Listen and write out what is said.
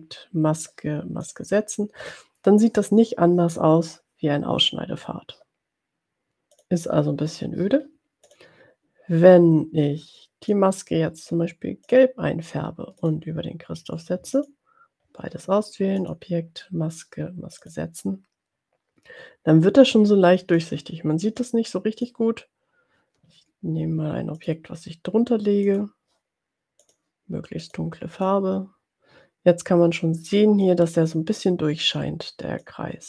Maske setzen, dann sieht das nicht anders aus wie ein Ausschneidepfad. Ist also ein bisschen öde. Wenn ich die Maske jetzt zum Beispiel gelb einfärbe und über den Christoph setze, beides auswählen, Objekt, Maske setzen, dann wird er schon so leicht durchsichtig. Man sieht das nicht so richtig gut. Ich nehme mal ein Objekt, was ich drunter lege, möglichst dunkle Farbe. Jetzt kann man schon sehen hier, dass der so ein bisschen durchscheint, der Kreis.